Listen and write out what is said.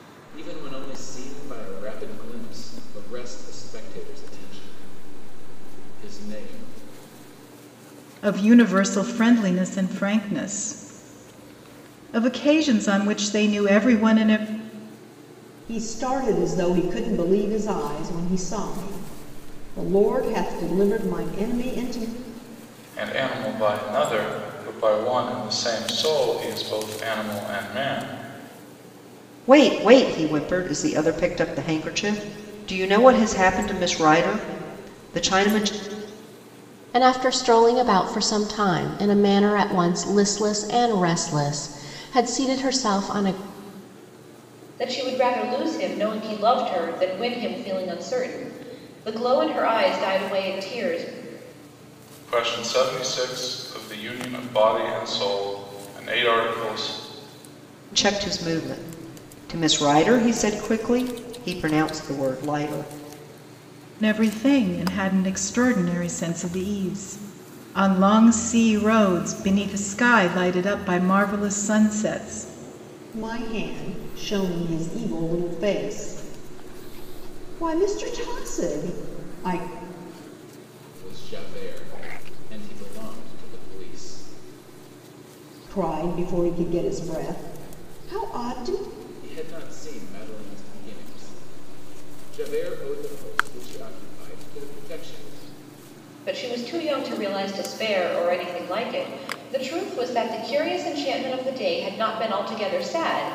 even when only seen by a rapid glimpse, arrest the spectator's attention. His name. Of universal friendliness and frankness. Of occasions on which they knew everyone and He started as though he couldn't believe his eyes when he saw me. The Lord hath delivered mine enemy into me. And animal by another, but by one and the same soul he is both animal and man. Wait, wait, he whimpered as the other picked up the handkerchief. Do you know what has happened to Miss Ryder? The Chinaman... And after strolling about for some time, in a manner at once listless and restless, had seated herself on a... That she would rather lose him knowing he loved her than win him feeling uncertain. The glow in her eyes died away in tears. Question 76 of the Union of Body and Soul, and 8 articles. Checked his movement. To Miss Ryder, he said quickly. He pronounced the word lighter. Everything, and had an extraordinary sense of ease. On long sea roads, beneath a sky lighted up by marvelous sunsets. My hand shone in his evil little face. Why, Mr. Taussig, was Javert, and he belonged to the police. Cried before he could get his breath. How odd to... He had not seen Madeleine's beginnings. Javert owed the post which he occupied to the protection. But she was too young to realize despair or anything like it. The truth was that the curious enchantment of the day had not been altogether sad.